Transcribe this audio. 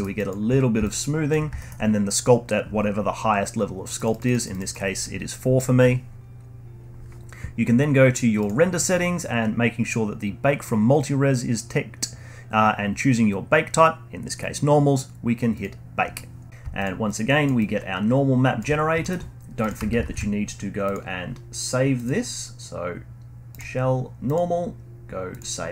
we get a little bit of smoothing, and then the sculpt at whatever the highest level of sculpt is. In this case it is 4 for me. You can then go to your render settings and making sure that the bake from multi-res is ticked, and choosing your bake type, in this case normals, we can hit bake. And once again we get our normal map generated. Don't forget that you need to go and save this, so shell normal, go save.